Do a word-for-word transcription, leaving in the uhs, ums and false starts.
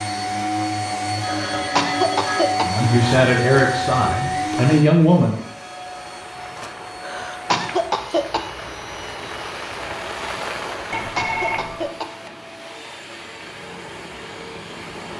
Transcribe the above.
Who sat at Eric's side, and a young woman.